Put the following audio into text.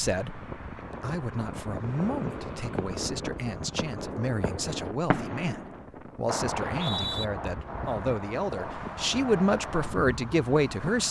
said, "I would not for a moment take away Sister Anne's chance of marrying such a wealthy man," while Sister Anne declared that, although the elder, she would much prefer to give way to her